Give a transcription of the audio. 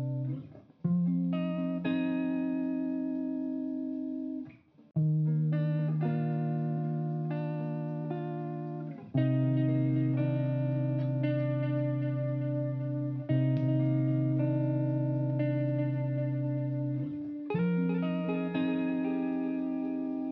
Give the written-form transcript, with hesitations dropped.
(no speech)